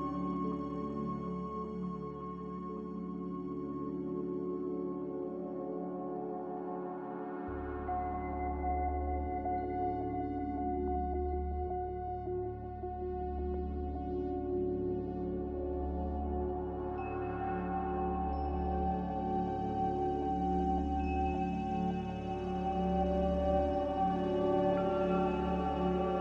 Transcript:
(no speech)